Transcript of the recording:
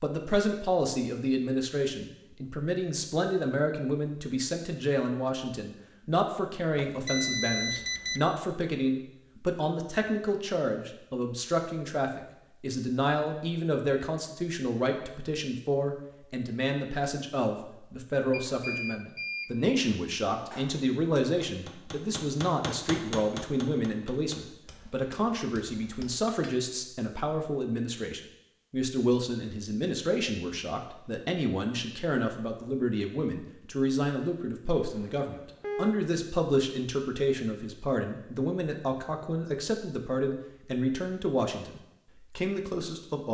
But the present policy of the administration, in permitting splendid American women to be sent to jail in Washington, not for carrying offensive banners, not for picketing, but on the technical charge of obstructing traffic, is a denial even of their constitutional right to petition for and demand the passage of the federal suffrage amendment. The nation was shocked into the realization that this was not a street brawl between women and policemen, but a controversy between suffragists and a powerful administration. Mr. Wilson and his administration were shocked that anyone should care enough about the liberty of women to resign a lucrative post in the government. Under this published interpretation of his pardon, the women at Occoquan accepted the pardon and returned to Washington. Came the closest of all